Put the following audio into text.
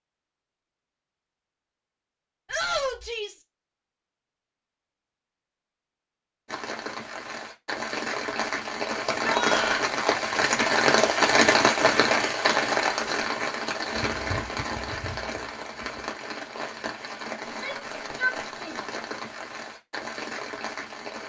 Oh, jeez!